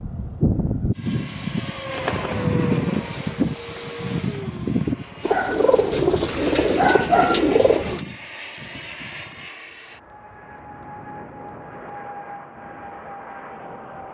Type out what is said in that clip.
(no speech)